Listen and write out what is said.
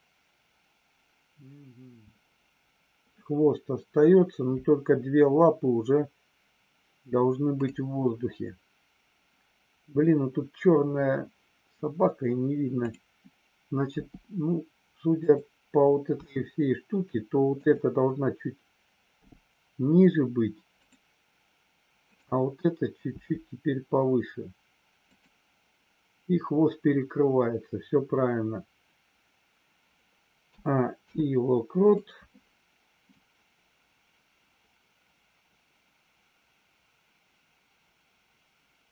Хвост остается, но только две лапы уже должны быть в воздухе. Блин, ну тут черная собака и не видно. Значит, ну, судя по вот этой всей штуке, то вот это должна чуть ниже быть. А вот это чуть-чуть теперь повыше. И хвост перекрывается. Все правильно. И локрот.